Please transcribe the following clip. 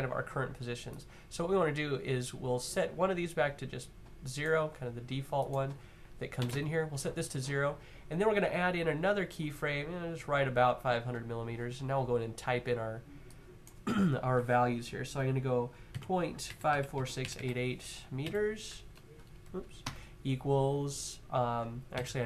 of our current positions. So what we want to do is we'll set one of these back to just 0, kind of the default one that comes in here. We'll set this to 0, and then we're going to add in another keyframe, just right about 500 millimeters. And now we'll go in and type in our our values here. So I'm going to go 0.54688 meters. Oops. Equals actually